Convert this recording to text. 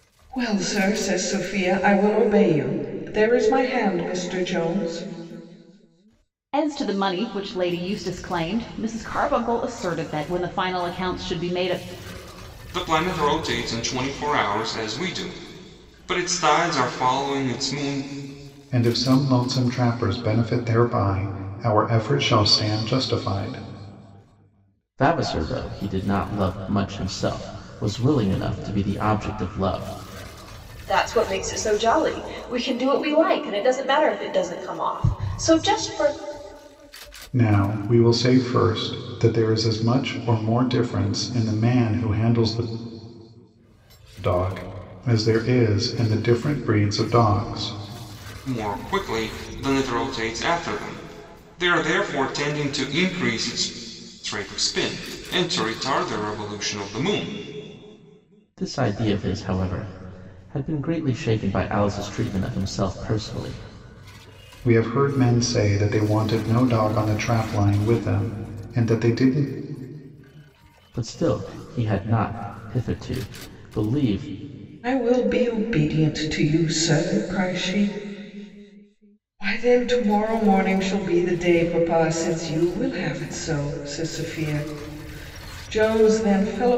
"Well, sir," says Sophia, "I will obey you. There is my hand, Mr Jones." As to the money which Lady Eustace claimed, Mrs. Carbuncle asserted that when the final accounts should be made up, the planet rotates in 24 hours as we do, but its tides are following its moon, and if some lonesome trappers benefit thereby, our efforts shall stand justified. Vavasor, though he did not love much himself, was willing enough to be the object of love. That's what makes it so jolly. We can do what we like, and it doesn't matter if it doesn't come off. So just for... Now, we will say first that there is as much or more difference in the man who handles the dog as there is in the different breeds of dogs. More quickly than it rotates after them. They are therefore tending to increase its rate of spin and to retard the revolution of the moon. This idea of his, however, had been greatly shaken by Alice's treatment of himself personally. We have heard men say that they wanted no dog on the trap line with them, and that they didn't. But still, he had not, hitherto, believed. "I will be obedient to you, sir," cries she. "Why then tomorrow morning shall be the day, papa, since you will have it so," says Sophia. Jones then fell